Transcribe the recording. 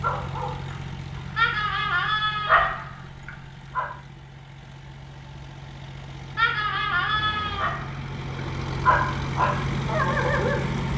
(no speech)